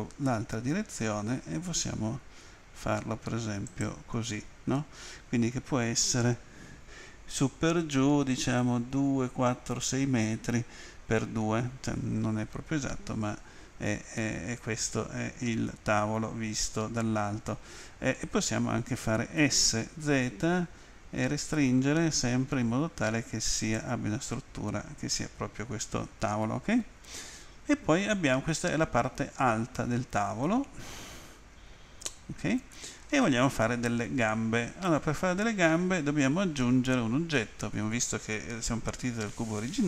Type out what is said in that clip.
l'altra direzione e possiamo farlo per esempio così, no? Quindi che può essere su per giù, diciamo 2, 4, 6 metri per 2, cioè, non è proprio esatto, ma questo è il tavolo visto dall'alto. E possiamo anche fare S, Z e restringere sempre in modo tale che abbia una struttura che sia proprio questo tavolo, ok? E poi abbiamo, questa è la parte alta del tavolo, ok? E vogliamo fare delle gambe. Allora, per fare delle gambe dobbiamo aggiungere un oggetto. Abbiamo visto che siamo partiti dal cubo originale.